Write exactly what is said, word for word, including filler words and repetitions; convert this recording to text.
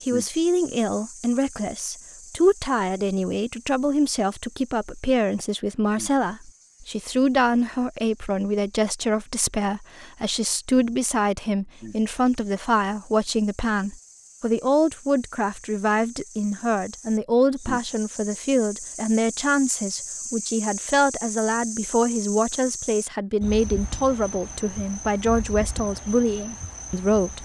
He was feeling ill and reckless, too tired anyway to trouble himself to keep up appearances with Marcella. She threw down her apron with a gesture of despair as she stood beside him in front of the fire watching the pan. For the old woodcraft revived in her, and the old passion for the field and their chances, which he had felt as a lad before his watcher's place had been made intolerable to him by George Westall's bullying, rose.